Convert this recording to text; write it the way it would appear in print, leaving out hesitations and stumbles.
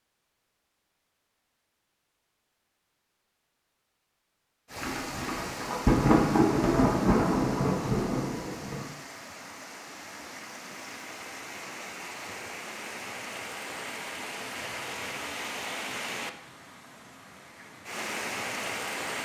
(no speech)